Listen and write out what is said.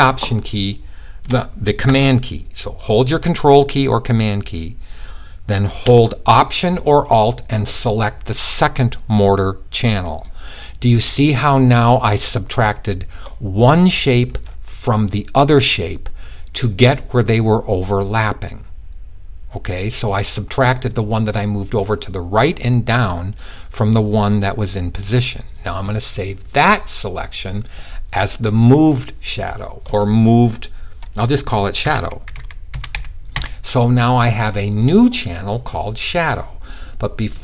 Option key, the Command key. So hold your Control key or Command key, then hold Option or Alt and select the second mortar channel. Do you see how now I subtracted one shape from the other shape to get where they were overlapping? Okay, so I subtracted the one that I moved over to the right and down from the one that was in position. Now I'm going to save that selection as the moved shadow, or moved, I'll just call it shadow. So now I have a new channel called shadow. But before